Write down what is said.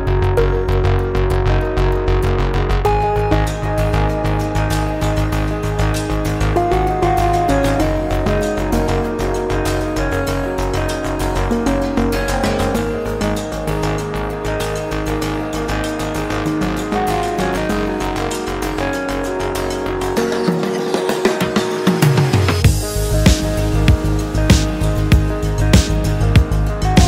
(no speech)